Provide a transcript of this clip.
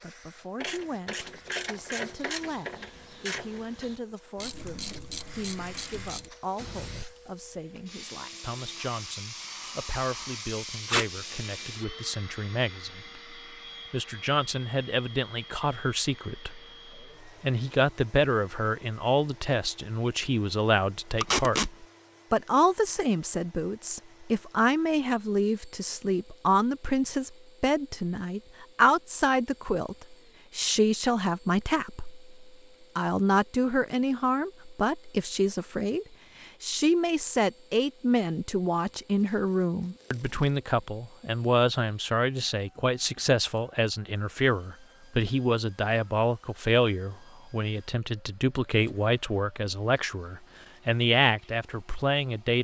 But before he went, he said to the lad if he went into the fourth room he might give up all hope of saving his life. Thomas Johnson, a powerfully built engraver connected with the Century magazine. Mr. Johnson had evidently caught her secret, and he got the better of her in all the tests in which he was allowed to take part. "But all the same," said Boots, "if I may have leave to sleep on the Prince's bed to–night, outside the quilt, she shall have my tap. I'll not do her any harm, but if she's afraid, she may set 8 men to watch in her room." Between the couple, and was, I am sorry to say, quite successful as an interferer, but he was a diabolical failure when he attempted to duplicate White's work as a lecturer, and the act, after playing a date